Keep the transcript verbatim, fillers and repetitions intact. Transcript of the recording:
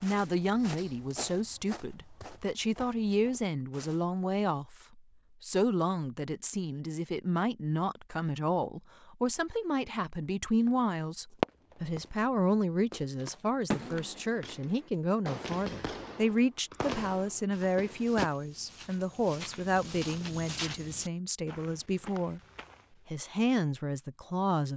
Now the young lady was so stupid that she thought a year's end was a long way off, so long that it seemed as if it might not come at all, or something might happen between whiles. But his power only reaches as far as the first church, and he can go no farther. They reached the palace in a very few hours, and the horse, without bidding, went into the same stable as before. His hands were as the claws